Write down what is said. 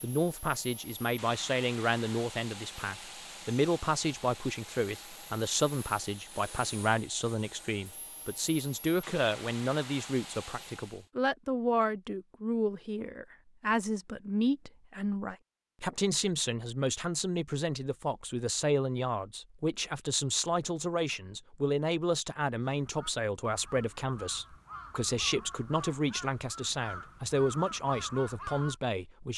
The North Passage is made by sailing around the north end of this pack, the Middle Passage by pushing through it, and the Southern Passage by passing round its southern extreme. But seasons do occur when none of these routes are practicable. Let the Warduke rule here, as is but meet and right. Captain Simpson has most handsomely presented the Fox with a sail and yards, which, after some slight alterations, will enable us to add a main topsail to our spread of canvas, because their ships could not have reached Lancaster Sound, as there was much ice north of Pond's Bay, which